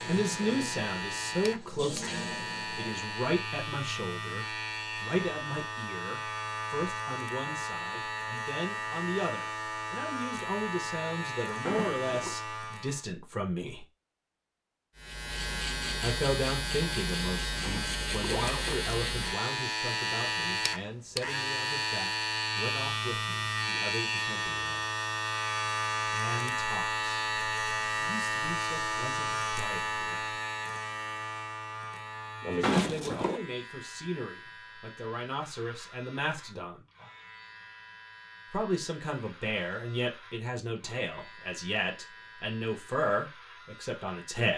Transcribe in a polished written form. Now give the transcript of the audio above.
And this new sound is so close to me. It is right at my shoulder, right at my ear, first on one side and then on the other. And I use only the sounds that are more or less distant from me. I fell down fainting amongst these when the monster elephant wound his trunk about me and, setting me on his back, went off with me to the other company. And talks. It used to be so pleasant and quiet here. Because they were only made for scenery, like the rhinoceros and the mastodon. Probably some kind of a bear, and yet it has no tail, as yet, and no fur, except on its head.